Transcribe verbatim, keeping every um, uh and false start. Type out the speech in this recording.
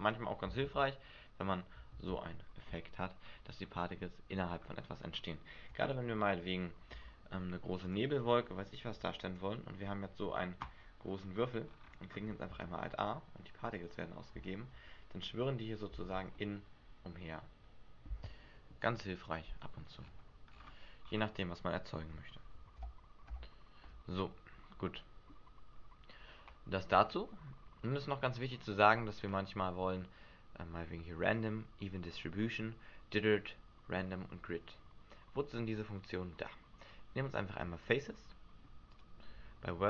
manchmal auch ganz hilfreich, wenn man so einen Effekt hat, dass die Particles innerhalb von etwas entstehen. Gerade wenn wir meinetwegen ähm, eine große Nebelwolke, weiß ich was, darstellen wollen und wir haben jetzt so einen großen Würfel und klicken jetzt einfach einmal Alt A und die Particles werden ausgegeben, dann schwirren die hier sozusagen in umher. Ganz hilfreich ab und zu. Je nachdem, was man erzeugen möchte. So, gut. Das dazu. Nun ist noch ganz wichtig zu sagen, dass wir manchmal wollen, äh, mal wegen hier Random, Even Distribution, Dithered, Random und Grid. Wozu sind diese Funktionen da? Wir nehmen uns einfach einmal Faces. Bei Word